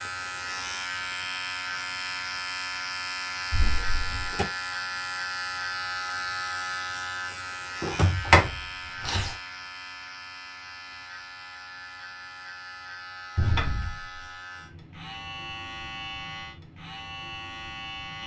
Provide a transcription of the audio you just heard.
(no speech)